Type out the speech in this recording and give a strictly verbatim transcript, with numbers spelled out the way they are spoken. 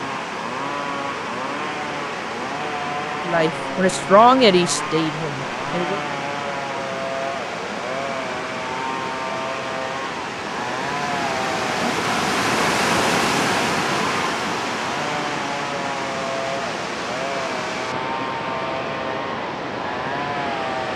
Life. When it's strong, Eddie stayed home.